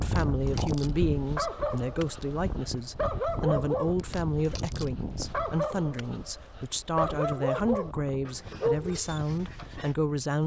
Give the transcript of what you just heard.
family of human beings and their ghostly likenesses than of an old family of echoings and thunderings which start out of their 100 graves at every sound and go resounding